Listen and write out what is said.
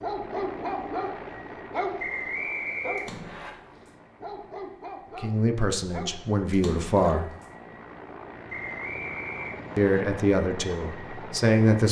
Kingly personage when viewed afar. Appeared at the other two, saying that this